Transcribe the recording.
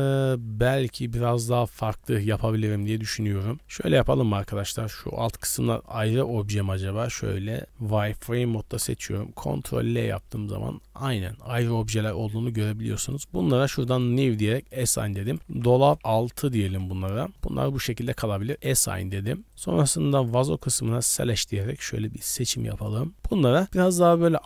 belki biraz daha farklı yapabilirim diye düşünüyorum. Şöyle yapalım arkadaşlar. Şu alt kısımlar ayrı obje mi acaba? Şöyle wireframe modda seçiyorum. Ctrl L yaptığım zaman aynen ayrı objeler olduğunu görebiliyorsunuz. Bunlara şuradan new diyerek assign dedim. Dolap altı diyelim bunlara. Bunlar bu şekilde kalabilir. Assign dedim. Sonrasında vazo kısmına slash diyerek şöyle bir seçim yapalım. Bunlara biraz daha böyle